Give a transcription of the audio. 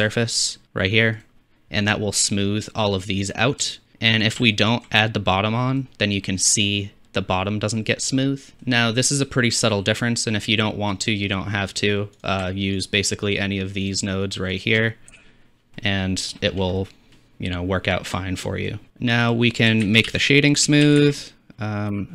surface right here, and that will smooth all of these out. And if we don't add the bottom on, then you can see the bottom doesn't get smooth. Now, this is a pretty subtle difference, and if you don't want to, you don't have to. Use basically any of these nodes right here, and it will, you know, work out fine for you. Now we can make the shading smooth.